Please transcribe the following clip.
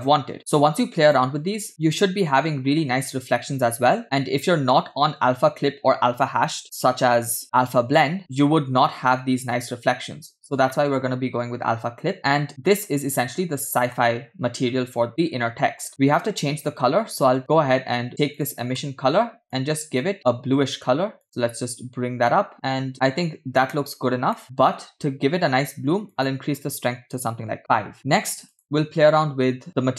wanted. So once you play around with these, you should be having really nice reflections as well. And if you're not on alpha clip or alpha hashed, such as alpha blend, you would not have these nice reflections. So that's why we're going to be going with alpha clip. And this is essentially the sci-fi material for the inner text. We have to change the color. So I'll go ahead and take this emission color and just give it a bluish color. So let's just bring that up. And I think that looks good enough. But to give it a nice bloom, I'll increase the strength to something like 5. Next, we'll play around with the material